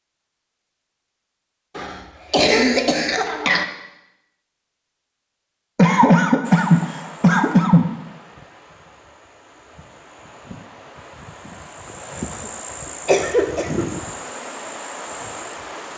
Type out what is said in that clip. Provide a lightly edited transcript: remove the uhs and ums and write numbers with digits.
(no speech)